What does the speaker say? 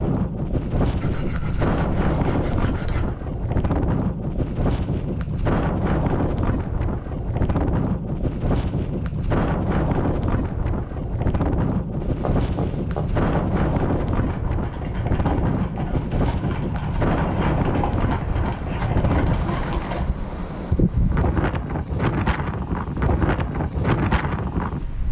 (no speech)